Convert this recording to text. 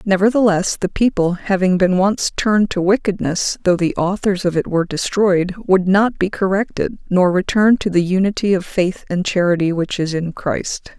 Nevertheless, the people, having been once turned to wickedness, though the authors of it were destroyed, would not be corrected, nor return to the unity of faith and charity which is in Christ.